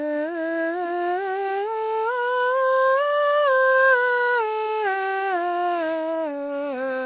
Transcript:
(no speech)